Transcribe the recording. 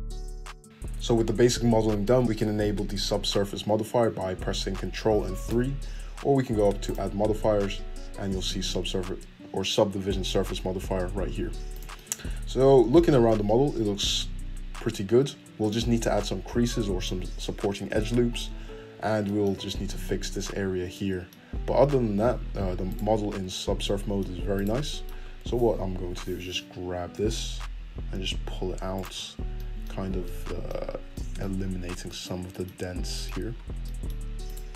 So with the basic modeling done, we can enable the subsurface modifier by pressing Ctrl and 3, or we can go up to add modifiers and you'll see subsurface or subdivision surface modifier right here. So looking around the model, it looks pretty good. We'll just need to add some creases or some supporting edge loops, and we'll just need to fix this area here. But other than that, the model in subsurf mode is very nice. So what I'm going to do is just grab this and just pull it out, kind of eliminating some of the dents here.